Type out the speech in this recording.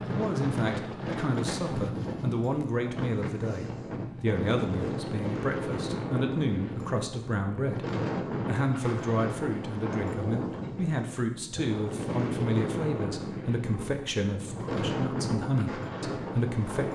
It was, in fact, a kind of supper, and the one great meal of the day, the only other meals being at breakfast, and at noon a crust of brown bread, a handful of dried fruit and a drink of milk. We had fruits too of unfamiliar flavours, and a confection of crushed nuts and honey, and a confection